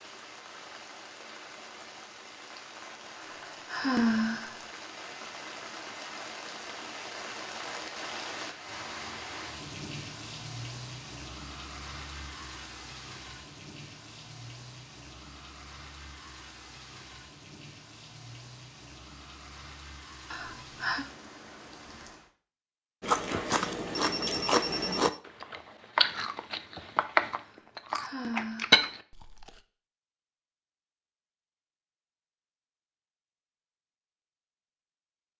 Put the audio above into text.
(no speech)